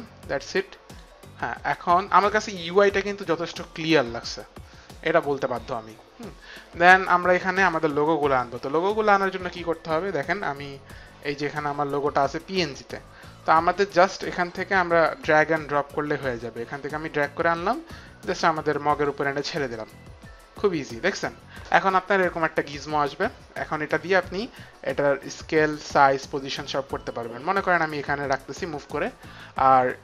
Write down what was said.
That's it. হ্যাঁ, এখন আমার কাছে ইউআইটা কিন্তু যথেষ্ট ক্লিয়ার লাগছে, এটা বলতে বাধ্য আমি। দেন আমরা এখানে আমাদের লোগোগুলো আনবো। তো লোগোগুলো আনার জন্য কি করতে হবে দেখেন, আমি এই যে এখানে আমার লোগোটা আছে পিএনজিতে, তো আমাদের জাস্ট এখান থেকে আমরা ড্র্যাগ অ্যান্ড ড্রপ করলে হয়ে যাবে। এখান থেকে আমি ড্র্যাগ করে আনলাম, জাস্ট আমাদের মগের উপরে এনে ছেড়ে দিলাম, খুব ইজি। দেখছেন, এখন আপনার এরকম একটা গিজমো আসবে। এখন এটা দিয়ে আপনি এটার স্কেল, সাইজ, পজিশন সব করতে পারবেন। মনে করেন আমি এখানে রাখতেছি মুভ করে, আর